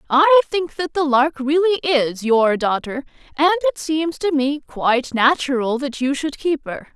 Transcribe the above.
I think that the lark really is your daughter, and it seems to me quite natural that you should keep her.